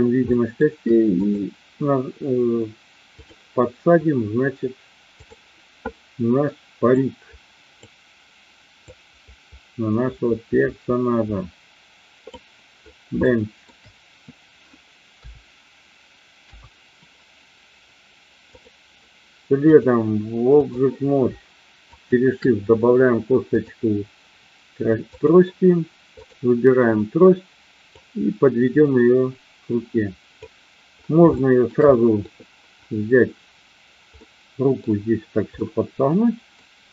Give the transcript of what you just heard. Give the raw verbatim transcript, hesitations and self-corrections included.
видимость костей и подсадим, значит, наш парик на нашего персонажа. Бэнс. Следом в Object Mode, перешив, добавляем косточку трости, выбираем трость и подведем ее к руке. Можно ее сразу взять руку, здесь так все подсогнуть